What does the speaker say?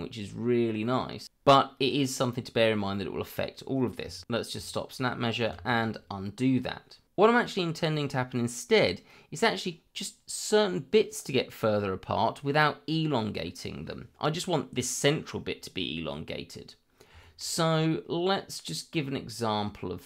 which is really nice. But it is something to bear in mind that it will affect all of this. Let's just stop snap measure and undo that. What I'm actually intending to happen instead is actually just certain bits to get further apart without elongating them. I just want this central bit to be elongated. So let's just give an example of